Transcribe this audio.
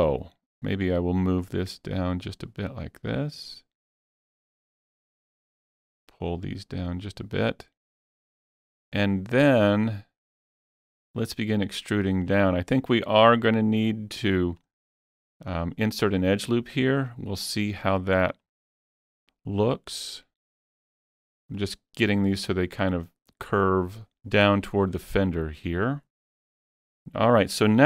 Oh, maybe I will move this down just a bit like this. Pull these down just a bit. And then let's begin extruding down. I think we are going to need to insert an edge loop here. We'll see how that looks. I'm just getting these so they kind of curve down toward the fender here. All right, so now